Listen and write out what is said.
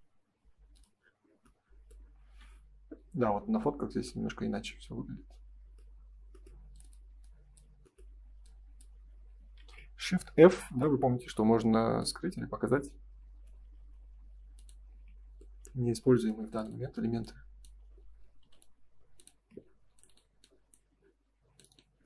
Да, вот на фотках здесь немножко иначе все выглядит. Shift-F, да, вы помните, что можно скрыть или показать неиспользуемые в данный момент элементы.